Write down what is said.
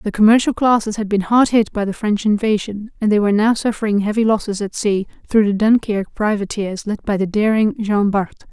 The commercial classes had been hard hit by the French invasion, and they were now suffering heavy losses at sea through the Dunkirk privateers led by the daring Jean Bart.